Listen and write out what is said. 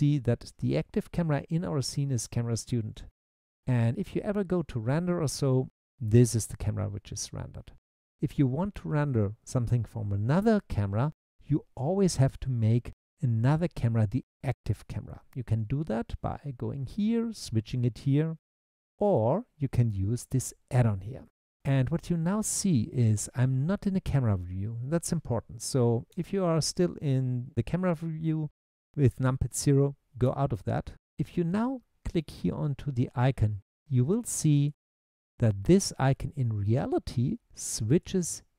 see that the active camera in our scene is camera student. And if you ever go to render or so, this is the camera which is rendered. If you want to render something from another camera, you always have to make another camera the active camera. You can do that by going here, switching it here, or you can use this add-on here. And what you now see is I'm not in a camera view. That's important. So if you are still in the camera view with numpad 0, go out of that. If you now click here onto the icon, you will see that this icon in reality switches